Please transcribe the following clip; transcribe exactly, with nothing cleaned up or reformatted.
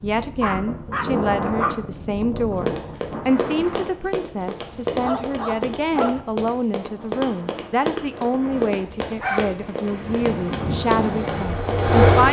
Yet again she led her to the same door, and seemed to the princess to send her yet again alone into the room. That is the only way to get rid of your weary, shadowy self and find